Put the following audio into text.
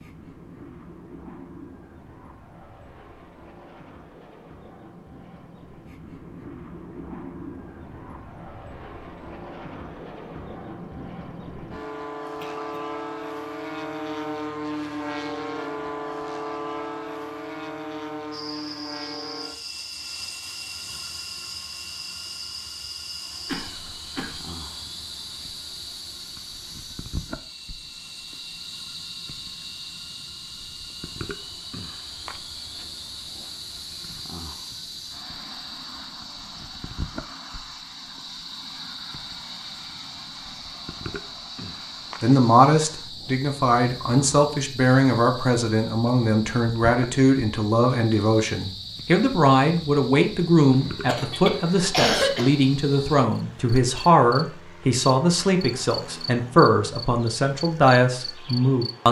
Then the modest, dignified, unselfish bearing of our president among them turned gratitude into love and devotion. Here the bride would await the groom at the foot of the steps leading to the throne. To his horror, he saw the sleeping silks and furs upon the central dais move.